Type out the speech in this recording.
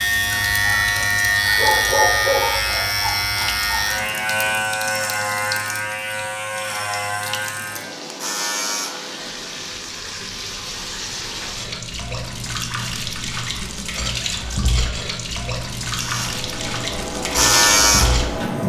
(no speech)